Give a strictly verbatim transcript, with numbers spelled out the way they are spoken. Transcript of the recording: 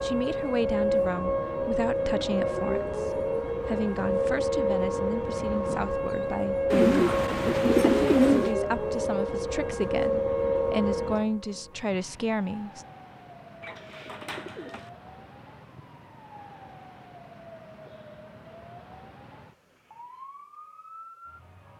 She made her way down to Rome without touching at Florence, having gone first to Venice and then proceeding southward by Italy. I think he's up to some of his tricks again, and is going to try to scare me.